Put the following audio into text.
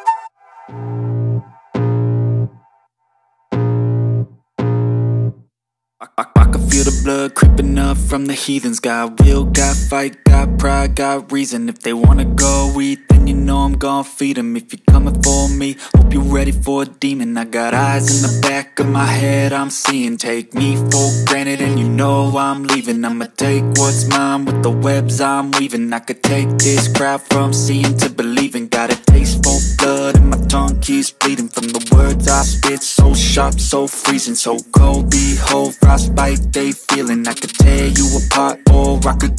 I can feel the blood creeping up from the heathens. Got will, got fight, got pride, got reason. If they wanna go eat, then you know I'm gon' feed them. If you're coming for me, hope you're ready for a demon. I got eyes in the back of my head, I'm seeing. Take me for granted and you know I'm leaving. I'ma take what's mine with the webs I'm weaving. I could take this crowd from seeing to believing. Got a taste for blood and my tongue keeps bleeding from the words I spit. So sharp, so freezing, so cold. Behold, frostbite they feeling. I could tear you apart or I could